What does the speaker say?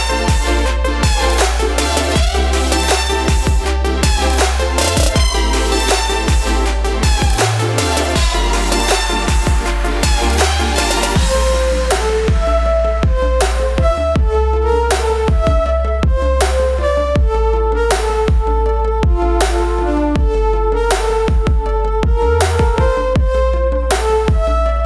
(no speech)